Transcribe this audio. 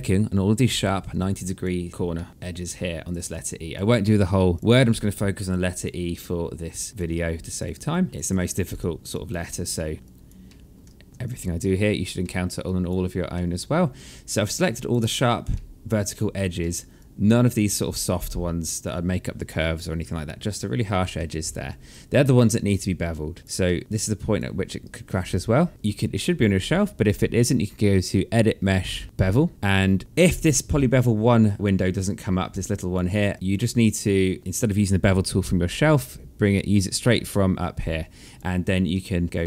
on all of these sharp 90-degree corner edges here on this letter E. I won't do the whole word. I'm just going to focus on the letter E for this video to save time. It's the most difficult sort of letter, so everything I do here you should encounter on all of your own as well. So I've selected all the sharp vertical edges, none of these sort of soft ones that I'd make up the curves or anything like that, just the really harsh edges there. They're the ones that need to be beveled. So this is the point at which it could crash as well. It should be on your shelf, but if it isn't, you can go to Edit Mesh Bevel. And if this Polybevel 1 window doesn't come up, this little one here, you just need to, instead of using the bevel tool from your shelf, use it straight from up here, and then you can go